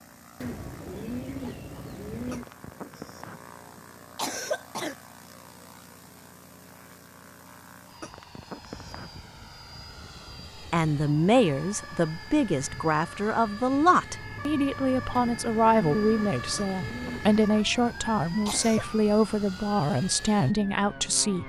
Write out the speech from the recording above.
And the mayor's the biggest grafter of the lot. Immediately upon its arrival, we made sail, and in a short time were safely over the bar and standing out to sea.